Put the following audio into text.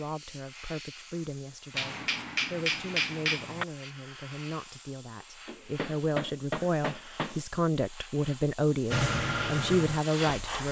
robbed her of perfect freedom yesterday. There was too much native honor in him for him not to feel that, if her will should recoil, his conduct would have been odious, and she would have a right to